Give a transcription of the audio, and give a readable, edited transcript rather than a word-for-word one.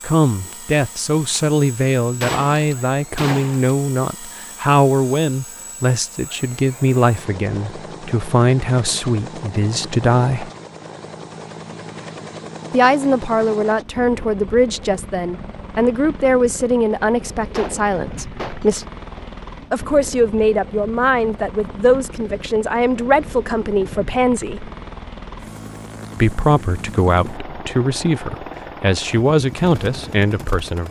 Come, death, so subtly veiled that I thy coming know not how or when, lest it should give me life again, to find how sweet it is to die. The eyes in the parlor were not turned toward the bridge just then, and the group there was sitting in unexpected silence. Of course you have made up your mind that with those convictions I am dreadful company for Pansy. Be proper to go out to receive her, as she was a countess and a person of